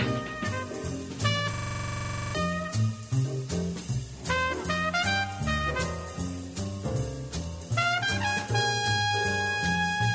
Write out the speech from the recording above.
(no speech)